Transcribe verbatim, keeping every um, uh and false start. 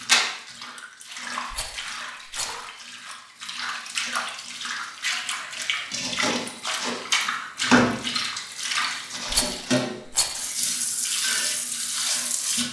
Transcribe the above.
(no speech)